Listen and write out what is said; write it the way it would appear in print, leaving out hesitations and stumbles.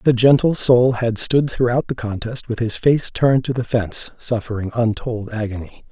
The gentle soul had stood throughout the contest with his face turned to the fence, suffering untold agony.